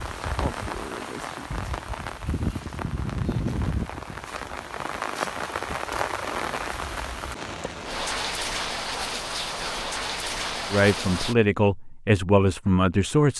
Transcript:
Right, from political as well as from other sources.